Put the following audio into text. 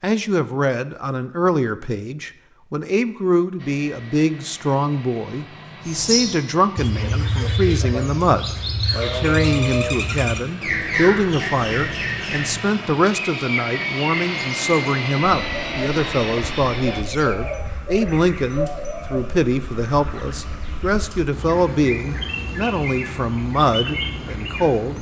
As you have read on an earlier page, when Abe grew to be a big, strong boy, he saved a drunken man from freezing in the mud by carrying him to a cabin, building a fire, and spent the rest of the night warming and sobering him up. The other fellows thought he deserved. Abe Lincoln, through pity for the helpless, rescued a fellow being not only from mud and cold,